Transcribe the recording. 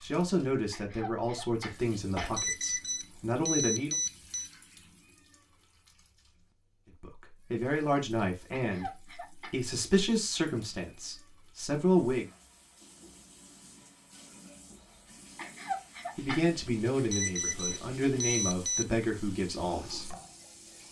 She also noticed that there were all sorts of things in the pockets. Not only the needle, book, a very large knife, and a suspicious circumstance. Several wigs. He began to be known in the neighborhood under the name of the beggar who gives alms.